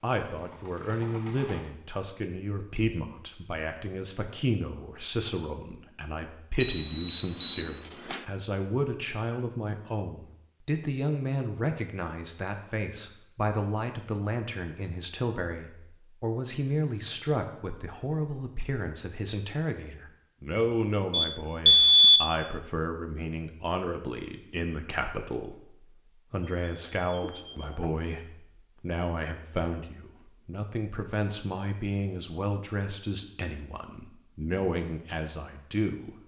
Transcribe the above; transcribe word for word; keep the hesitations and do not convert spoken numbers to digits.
I thought you were earning a living in Tuscany or Piedmont by acting as Facchino or Cicerone, and I pitied you sincerely, as I would a child of my own." Did the young man recognize that face by the light of the lantern in his tilbury, or was he merely struck with the horrible appearance of his interrogator? "No, no, my boy. I prefer remaining honorably in the capital." Andrea scowled. "My boy, now I have found you, nothing prevents my being as well dressed as anyone, knowing, as I do,